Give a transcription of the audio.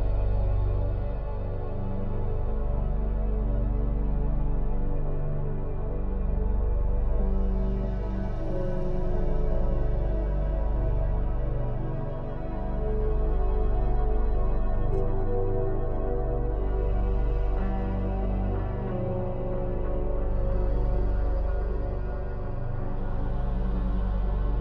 (no speech)